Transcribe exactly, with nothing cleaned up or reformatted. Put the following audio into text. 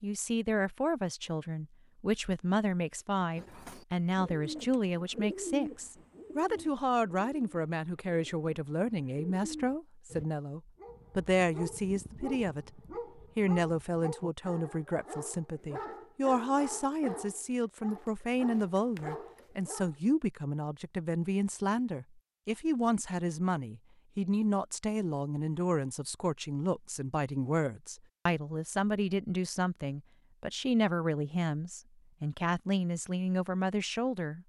You see, there are four of us children, which with mother makes five, and now there is Julia, which makes six. Rather too hard riding for a man who carries your weight of learning, eh, Mastro? Said Nello. But there, you see, is the pity of it. Here Nello fell into a tone of regretful sympathy. Your high science is sealed from the profane and the vulgar, and so you become an object of envy and slander. If he once had his money, he need not stay long in endurance of scorching looks and biting words. Idle if somebody didn't do something, but she never really hems, and Kathleen is leaning over mother's shoulder,